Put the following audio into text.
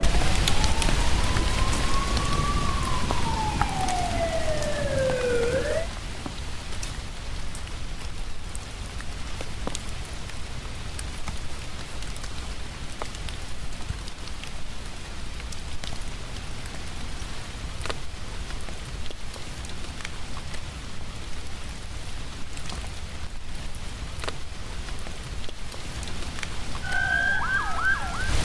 (no speech)